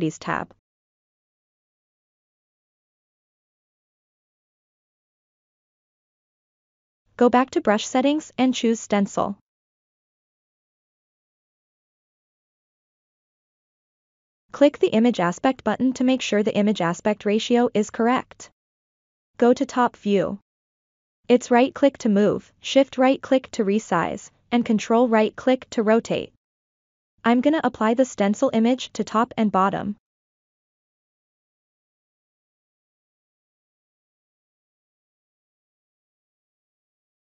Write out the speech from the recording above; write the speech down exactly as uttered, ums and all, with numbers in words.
Properties tab. Go back to Brush Settings and choose Stencil. Click the Image Aspect button to make sure the image aspect ratio is correct. Go to Top View. It's right-click to move, Shift right-click to resize, and Control right-click to rotate. I'm gonna apply the stencil image to top and bottom.